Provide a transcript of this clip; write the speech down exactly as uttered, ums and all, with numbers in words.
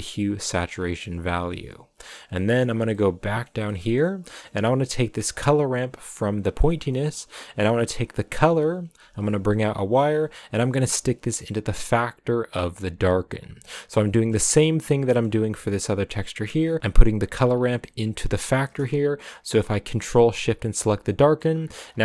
hue saturation value. And then I'm going to go back down here, and I want to take this color ramp from the pointiness, and I want to take the color, I'm going to bring out a wire, and I'm going to stick this into the factor of the darken. So I'm doing the same thing that I'm doing for this other texture here. I'm putting the color ramp into the factor here. So if I control shift and select the darken, now